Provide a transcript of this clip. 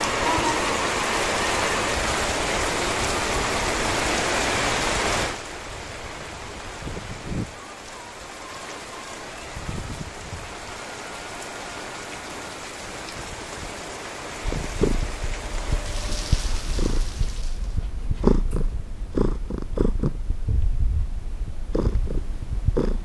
(no speech)